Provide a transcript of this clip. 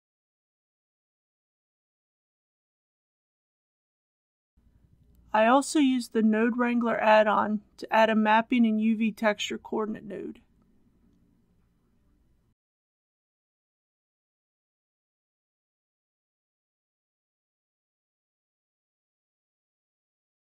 I also used the Node Wrangler add-on to add a mapping and UV texture coordinate node.